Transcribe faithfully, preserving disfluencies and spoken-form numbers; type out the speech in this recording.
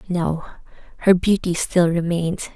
No, her beauty still remained